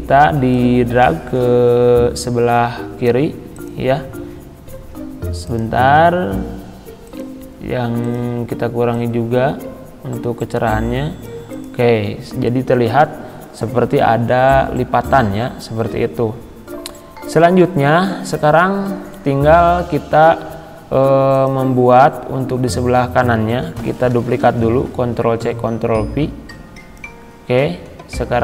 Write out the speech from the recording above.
Kita di drag ke sebelah kiri ya. Sebentar, yang kita kurangi juga untuk kecerahannya. Oke, jadi terlihat seperti ada lipatan ya, seperti itu. Selanjutnya sekarang tinggal kita membuat untuk di sebelah kanannya. Kita duplikat dulu, Ctrl C Ctrl V. Oke, sekarang